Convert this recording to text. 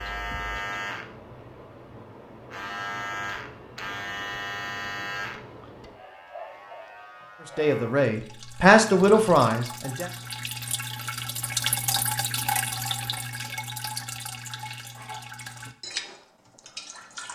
First day of the raid. Past the Widow Fries and